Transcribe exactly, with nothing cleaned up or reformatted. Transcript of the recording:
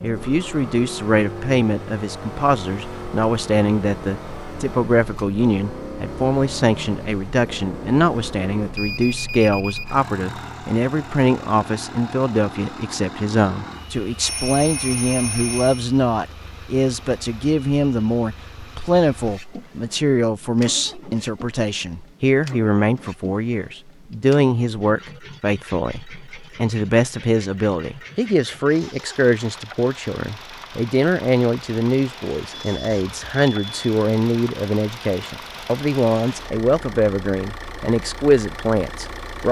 He refused to reduce the rate of payment of his compositors, notwithstanding that the Typographical Union had formally sanctioned a reduction, and notwithstanding that the reduced scale was operative in every printing office in Philadelphia except his own. To explain to him who loves not is but to give him the more plentiful material for misinterpretation. Here he remained for four years, doing his work faithfully and to the best of his ability. He gives free excursions to poor children, a dinner annually to the newsboys, and aids hundreds who are in need of an education. Over the lawns, a wealth of evergreen and exquisite plants.